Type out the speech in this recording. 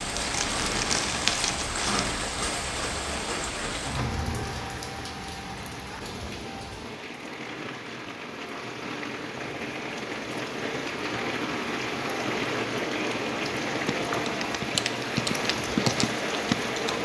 (no speech)